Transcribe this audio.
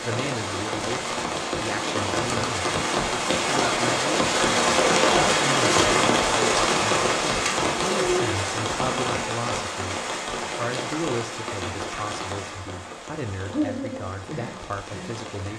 Bananas a little bit. The action comes on. In popular philosophy are as realistic as it is possible to be. I'd inert every regard for that part of physical nature.